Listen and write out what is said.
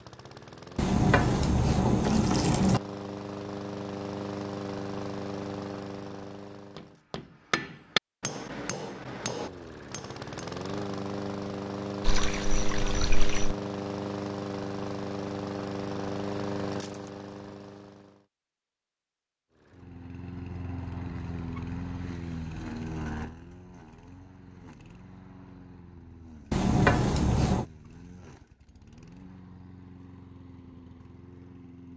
(no speech)